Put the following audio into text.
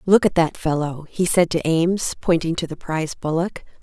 "Look at that fellow," he said to Ames, pointing to the prize bullock.